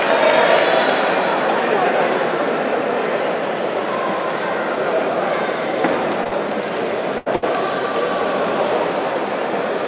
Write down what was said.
(no speech)